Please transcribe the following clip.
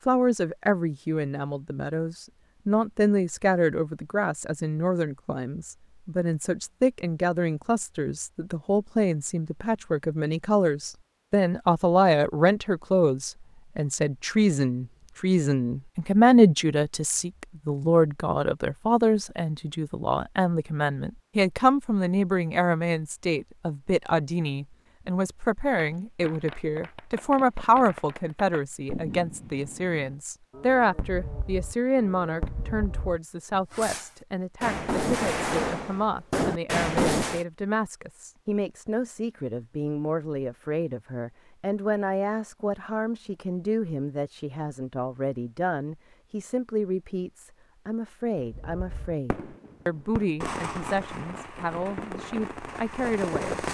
Flowers of every hue enameled the meadows, not thinly scattered over the grass as in northern climes, but in such thick and gathering clusters that the whole plain seemed a patchwork of many colors. Then Athaliah rent her clothes, and said, "Treason, treason," and commanded Judah to seek the Lord God of their fathers, and to do the law and the commandment. He had come from the neighboring Aramean state of Bit Adini, and was preparing, it would appear, to form a powerful confederacy against the Assyrians. Thereafter, the Assyrian monarch turned towards the southwest and attacked the Hittite state of Hamath and the Aramean state of Damascus. He makes no secret of being mortally afraid of her, and when I ask what harm she can do him that she hasn't already done, he simply repeats, "I'm afraid, I'm afraid." Their booty and possessions, cattle and sheep, I carried away.